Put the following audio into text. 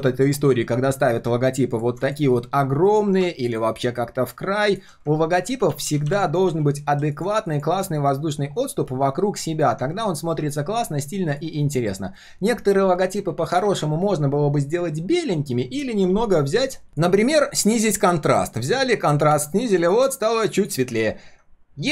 этой истории, когда ставят логотипы вот такие вот огромные или вообще как-то в край, у логотипов всегда должен быть адекватный, классный воздушный отступ вокруг себя. Тогда он смотрится классно, стильно и интересно. Некоторые логотипы по-хорошему можно было бы сделать беленькими или немного взять, например, снизить контраст. Взяли контраст, снизили, вот стало чуть светлее.